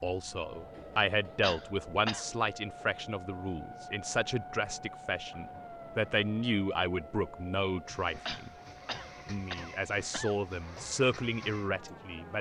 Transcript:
Also, I had dealt with one slight infraction of the rules in such a drastic fashion that they knew I would brook no trifling. Me, as I saw them circling erratically but